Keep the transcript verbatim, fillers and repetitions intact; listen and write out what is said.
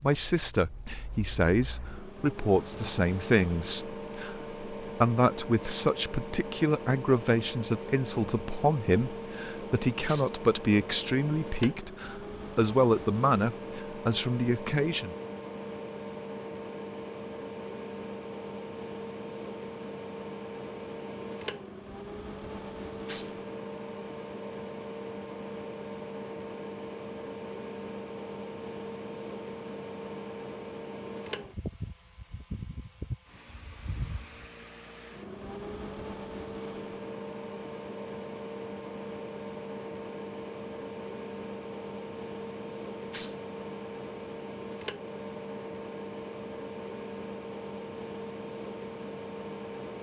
My sister, he says, reports the same things, and that with such particular aggravations of insult upon him, that he cannot but be extremely piqued, as well at the manner as from the occasion.